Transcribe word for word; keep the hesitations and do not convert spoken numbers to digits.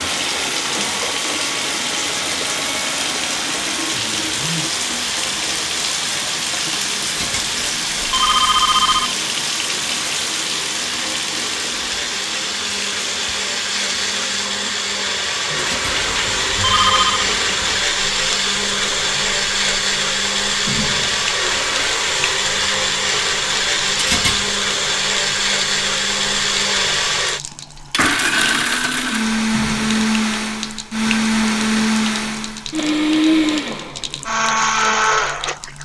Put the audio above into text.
(no speech)